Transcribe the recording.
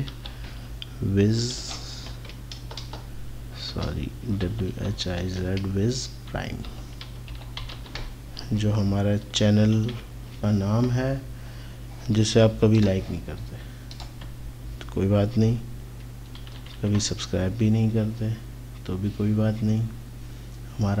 wiz prime, जो हमारा channel का नाम है जिसे आप कभी लाइक नहीं करते, तो कोई बात नहीं, कभी सब्सक्राइब भी नहीं करते तो भी कोई बात नहीं, हमारा